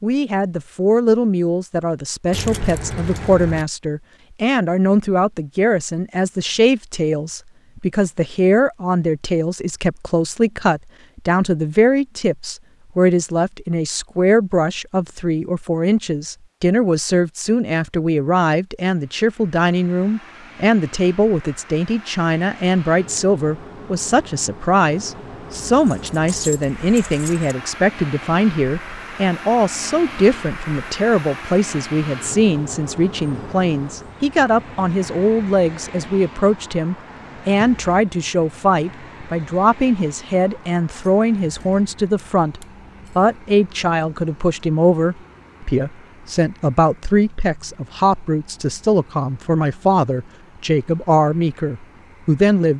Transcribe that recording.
We had the 4 little mules that are the special pets of the quartermaster and are known throughout the garrison as the shaved tails, because the hair on their tails is kept closely cut down to the very tips, where it is left in a square brush of 3 or 4 inches. Dinner was served soon after we arrived, and the cheerful dining room and the table with its dainty china and bright silver was such a surprise, so much nicer than anything we had expected to find here, and all so different from the terrible places we had seen since reaching the plains. He got up on his old legs as we approached him and tried to show fight by dropping his head and throwing his horns to the front, but a child could have pushed him over. Pia sent about 3 pecks of hop roots to Steilacoom for my father, Jacob R. Meeker, who then lived